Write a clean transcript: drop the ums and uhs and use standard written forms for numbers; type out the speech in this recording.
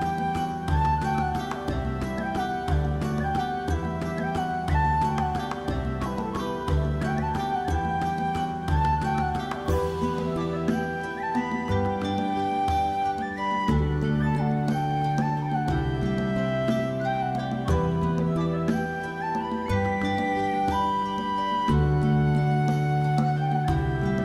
(no speech)